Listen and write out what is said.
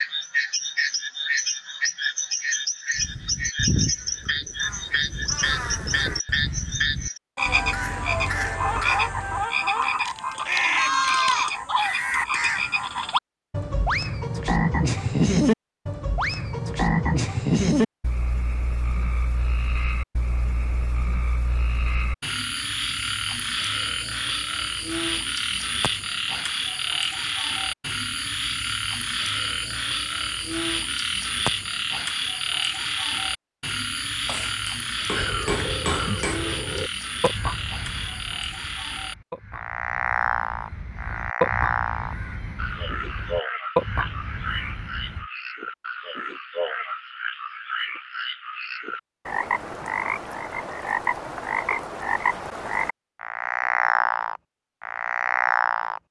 (no speech)